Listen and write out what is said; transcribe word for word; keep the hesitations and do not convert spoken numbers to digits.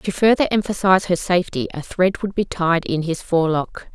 To further emphasize her safety, a thread would be tied in his forelock.